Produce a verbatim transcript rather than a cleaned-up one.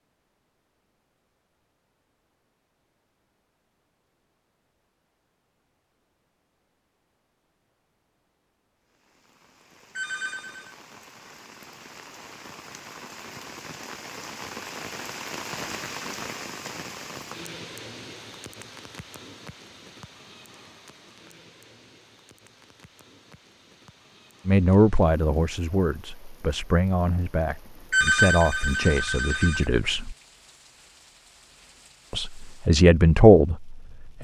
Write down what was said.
Made no reply to the horse's words, but sprang on his back and set off in chase of the fugitives. As he had been told,